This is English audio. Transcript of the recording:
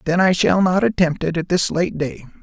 then I shall not attempt it at this late day.